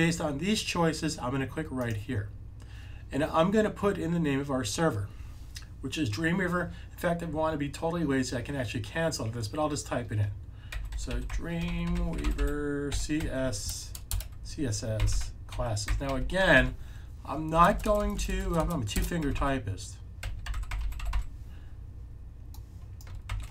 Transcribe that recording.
Based on these choices, I'm going to click right here. And I'm going to put in the name of our server, which is Dreamweaver. In fact, if I want to be totally lazy, I can actually cancel this, but I'll just type it in. So Dreamweaver CSS classes. Now again, I'm not going to, I'm a two-finger typist.